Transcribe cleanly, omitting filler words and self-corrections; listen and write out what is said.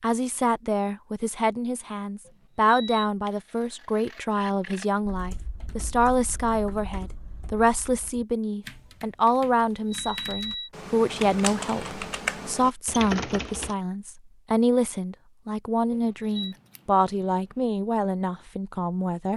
As he sat there, with his head in his hands, bowed down by the first great trial of his young life, the starless sky overhead, the restless sea beneath, and all around him suffering, for which he had no help, a soft sound broke the silence, and he listened, like one in a dream. "Body like me well enough in calm weather,"